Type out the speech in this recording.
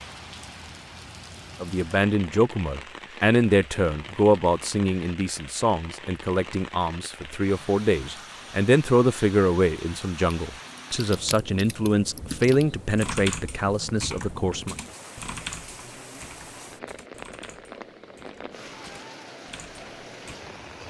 of the abandoned Jokumar, and in their turn go about singing indecent songs and collecting alms for 3 or 4 days, and then throw the figure away in some jungle. Of such an influence failing to penetrate the callousness of the coarse mind.